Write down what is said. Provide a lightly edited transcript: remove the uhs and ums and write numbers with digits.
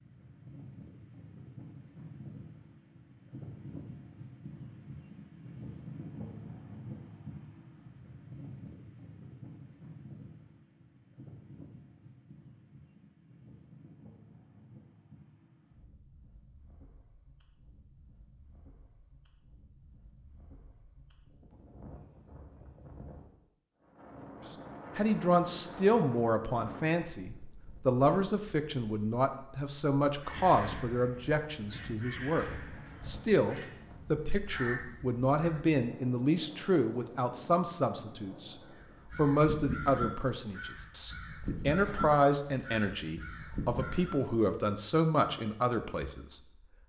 Had he drawn still more upon fancy, the lovers of fiction would not have so much cause for their objections to his work. Still, the picture would not have been in the least true without some substitutes for most of the other personages. The enterprise and energy of a people who have done so much in other places